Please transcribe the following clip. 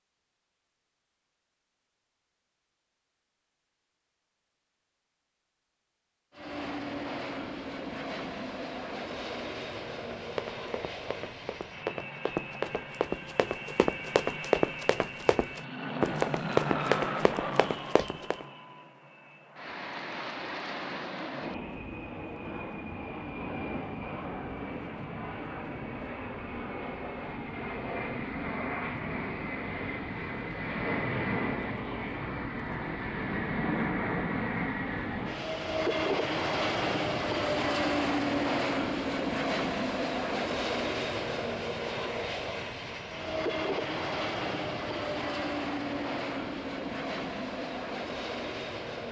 (no speech)